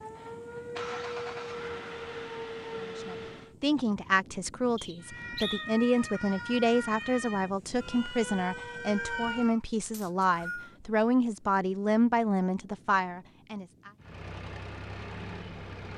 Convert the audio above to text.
Thinking to act his cruelties, but the Indians within a few days after his arrival took him prisoner and tore him in pieces alive, throwing his body limb by limb into the fire and his